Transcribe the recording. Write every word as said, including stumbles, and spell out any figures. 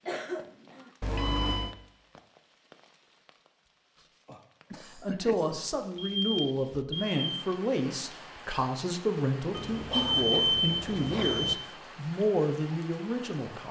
Until a sudden renewal of the demand for lace causes the rental to equal, in two years, more than the original cost.